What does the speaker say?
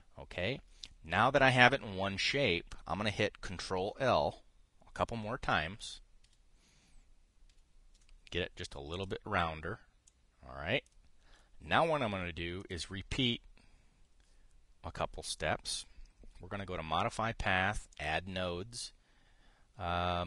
Okay, now that I have it in one shape, I'm going to hit Control-L a couple more times. Get it just a little bit rounder. All right. Now what I'm going to do is repeat a couple steps. We're going to go to Modify Path, Add Nodes.